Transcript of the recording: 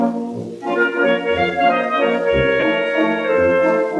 (no speech)